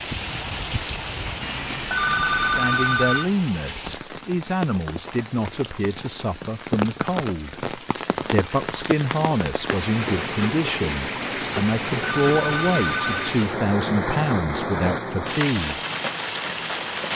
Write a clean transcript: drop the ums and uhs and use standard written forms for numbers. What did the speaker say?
Standing their leanness, these animals did not appear to suffer from the cold. Their buckskin harness was in good condition, and they could draw a weight of 2,000 pounds without fatigue.